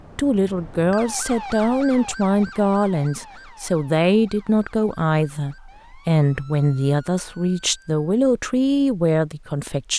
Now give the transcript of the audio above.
2 little girls sat down and twined garlands, so they did not go either. And when the others reached the willow tree where the confection